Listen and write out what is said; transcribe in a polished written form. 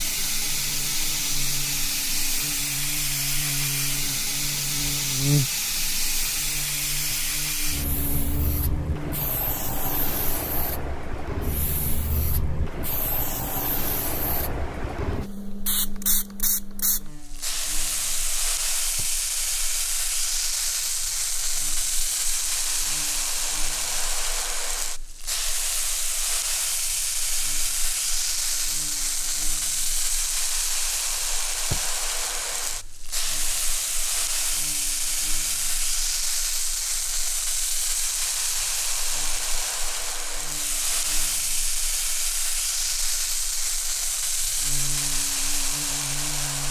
(no speech)